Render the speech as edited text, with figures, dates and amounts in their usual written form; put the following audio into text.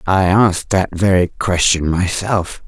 I asked that very question myself.